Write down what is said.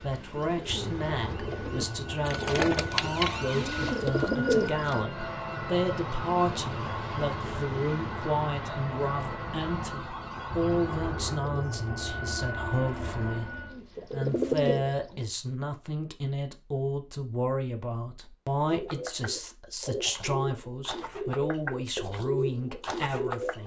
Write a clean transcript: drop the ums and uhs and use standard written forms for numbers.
That wretched nag was to drive all the cartload of them at a gallop. Their departure left the room quiet and rather empty. "All that's nonsense," he said hopefully, "and there is nothing in it all to worry about. Why, it's just such trifles, but always ruining everything."